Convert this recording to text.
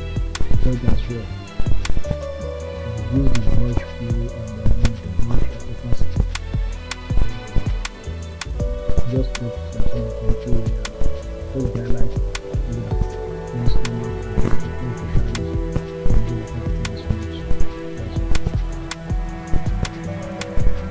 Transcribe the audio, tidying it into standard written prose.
So that's what use the brush tool and then the brush opacity. Just put some control here. So that like